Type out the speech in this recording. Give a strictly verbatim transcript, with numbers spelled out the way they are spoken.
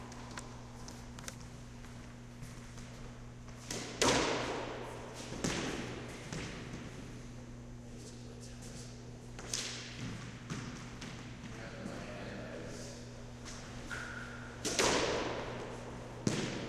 (no speech)